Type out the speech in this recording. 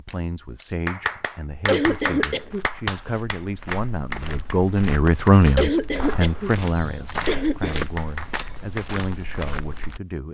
plains with sage and the hills with cedar. She has covered at least one mountain with golden erythroniums and fritillarias, crown of glory, as if willing to show what she could do